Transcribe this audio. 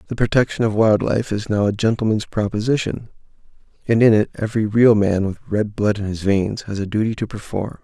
The protection of wildlife is now a gentleman's proposition, and in it every real man with red blood in his veins has a duty to perform.